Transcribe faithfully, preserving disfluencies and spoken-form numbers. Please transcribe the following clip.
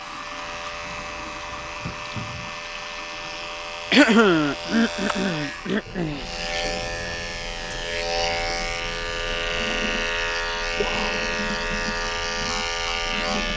(no speech)